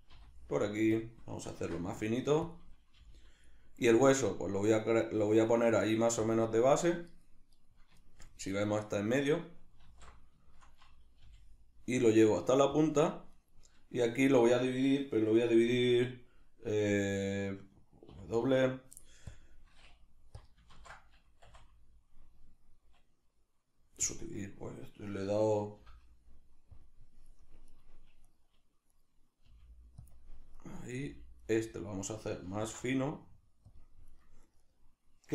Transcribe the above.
por aquí, vamos a hacerlo más finito. Y el hueso, pues lo voy a poner ahí más o menos de base. Si vemos, está en medio. Y lo llevo hasta la punta. Y aquí lo voy a dividir, pero lo voy a dividir doble. Subdividir, pues le he dado. Ahí, este lo vamos a hacer más fino.